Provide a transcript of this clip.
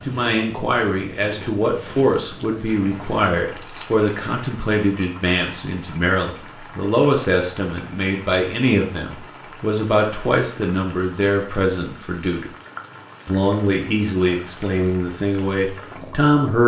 To my inquiry as to what force would be required for the contemplated advance into Maryland, the lowest estimate made by any of them was about twice the number there present for duty. Longley easily explaining the thing away, Tom heard